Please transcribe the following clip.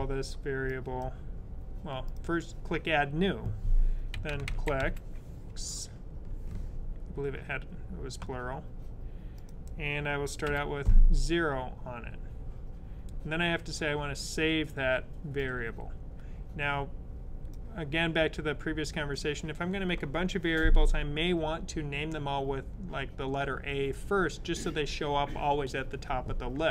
this variable, well, first click add new, then clicks, I believe it was plural, and I will start out with 0 on it. And then I have to say I want to save that variable. Now, again, back to the previous conversation, if I'm going to make a bunch of variables, I may want to name them all with like the letter A first, just so they show up always at the top of the list.